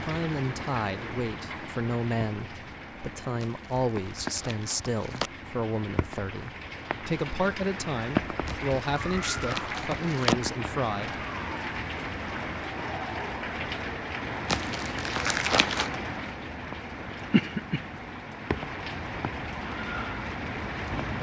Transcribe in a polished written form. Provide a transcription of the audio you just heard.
Time and tide wait for no man, but time always stands still for a woman of 30. Take a part at a time, roll ½ inch thick, cut in rings, and fry.